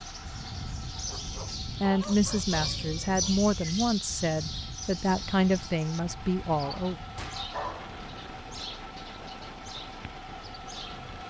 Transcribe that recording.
And Mrs. Masters had more than once said that that kind of thing must be all over.